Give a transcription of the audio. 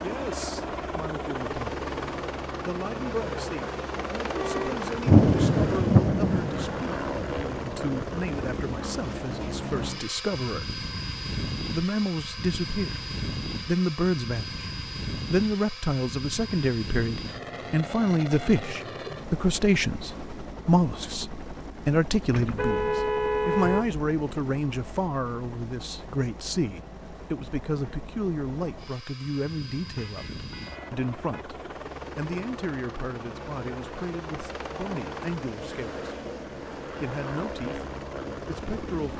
Yes, my little Madonna. The Leidenbrock Theater. I don't suppose anyone will discover another dispute to name it after myself as its first discoverer. The mammals disappear. Then the birds vanish. Then the reptiles of the secondary period. And finally the fish, the crustaceans, mollusks, and articulated beings. If my eyes were able to range afar over this great sea, it was because a peculiar light brought to view every detail of it, and in front, and the anterior part of its body was plated with bony, angular scales. It had no teeth, its pectoral